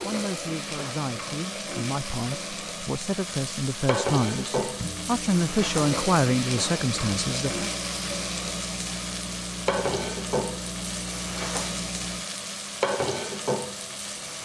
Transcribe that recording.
One motive for anxiety, on my part, was set at rest in the first times, after an official inquiry into the circumstances that